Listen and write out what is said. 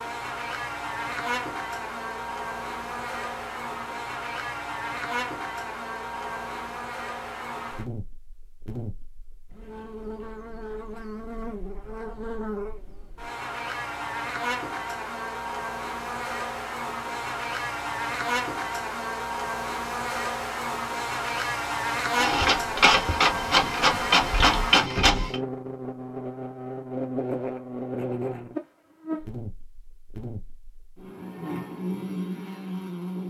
(no speech)